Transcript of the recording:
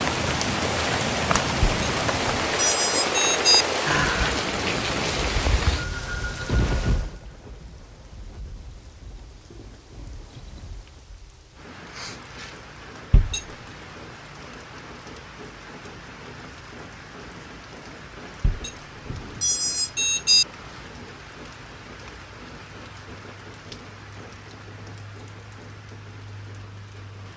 (no speech)